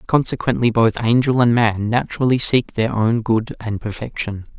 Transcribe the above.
Consequently, both angel and man naturally seek their own good and perfection.